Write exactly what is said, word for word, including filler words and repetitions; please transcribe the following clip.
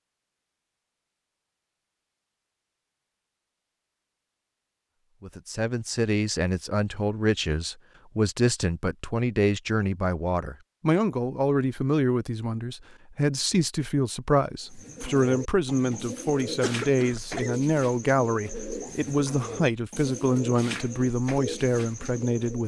with its seven cities and its untold riches, was distant but twenty days' journey by water. My uncle, already familiar with these wonders, had ceased to feel surprise. After an imprisonment of forty-seven days in a narrow gallery, it was the height of physical enjoyment to breathe a moist air impregnated with